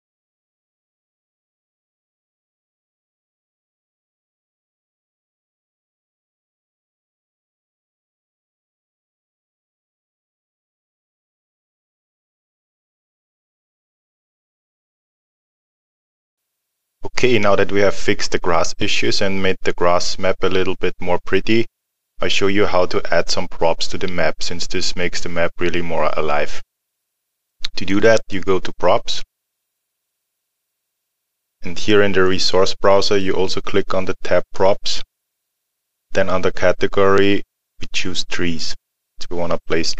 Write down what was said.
Okay, now that we have fixed the grass issues and made the grass map a little bit more pretty, I'll show you how to add some props to the map, since this makes the map really more alive. To do that, you go to Props, and here in the resource browser you also click on the tab Props. Then under Category we choose Trees. So we want to place